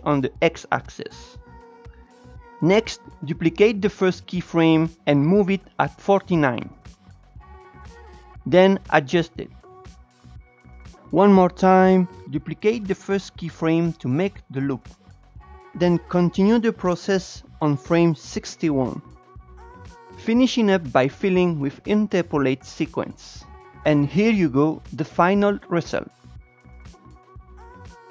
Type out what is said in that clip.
on the x-axis. Next, duplicate the first keyframe and move it at 49. Then adjust it. One more time, duplicate the first keyframe to make the loop. Then continue the process on frame 61. Finishing up by filling with interpolate sequence. And here you go, the final result.